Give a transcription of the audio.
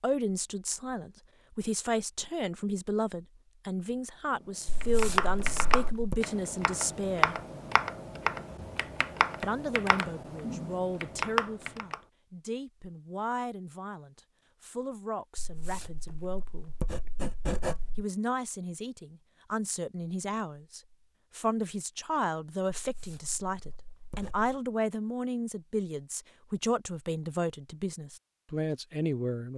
Odin stood silent, with his face turned from his beloved, and Ving's heart was filled with unspeakable bitterness and despair. But under the Rainbow Bridge rolled a terrible flood, deep and wide and violent, full of rocks and rapids and whirlpool. He was nice in his eating, uncertain in his hours, fond of his child, though affecting to slight it, and idled away the mornings at billiards, which ought to have been devoted to business. Glance anywhere, and